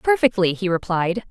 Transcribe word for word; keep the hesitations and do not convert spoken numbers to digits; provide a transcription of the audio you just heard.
Perfectly, he replied.